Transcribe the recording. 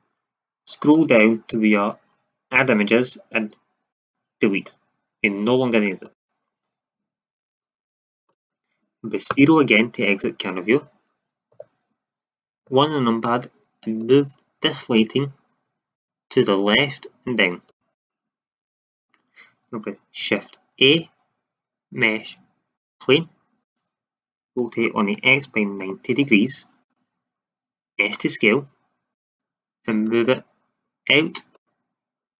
scroll down to your add images and delete. You no longer need them. Press 0 again to exit camera view. 1 on the numpad and move this lighting to the left and down. Now press Shift A, Mesh, Plane. Rotate on the X by 90 degrees. S to scale. And move it out